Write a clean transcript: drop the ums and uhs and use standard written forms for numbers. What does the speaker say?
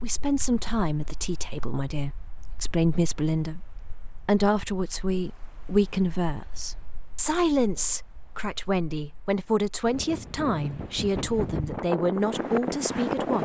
"We spend some time at the tea table, my dear," explained Miss Belinda, "and afterwards we converse." "Silence!" cried Wendy, when for the 20th time she had told them that they were not all to speak at once.